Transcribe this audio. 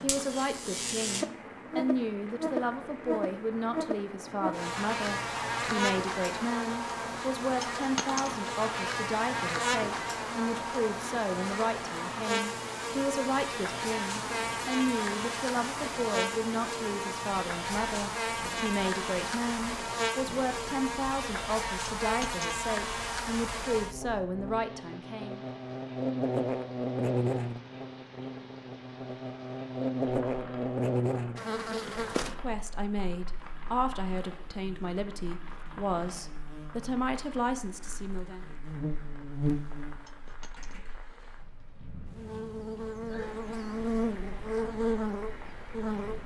He was a right good king, and knew that the love of a boy who would not leave his father and mother, who made a great man, was worth 10,000 offers to die for his sake, and would prove so when the right time came. He was a right good king, and knew that the love of a boy who would not leave his father and mother, who made a great man, was worth 10,000 offers to die for his sake, and would prove so when the right time came. The request I made, after I had obtained my liberty, was that I might have license to see Milden.